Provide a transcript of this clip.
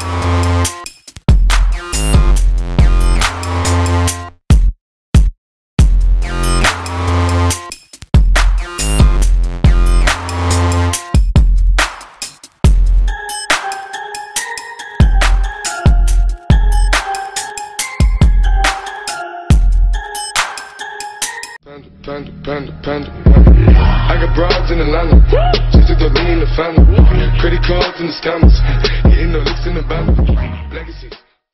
I got broads in Atlanta, just to throw me in the family. Credit cards and the scammers, getting no licks in the banner. Legacy.